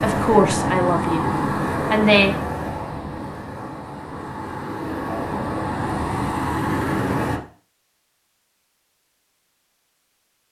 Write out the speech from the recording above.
Of course I love you. And then